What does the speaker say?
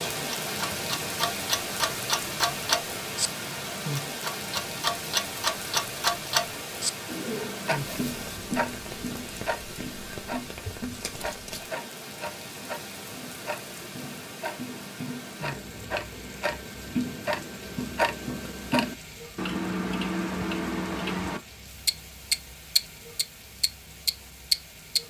(no speech)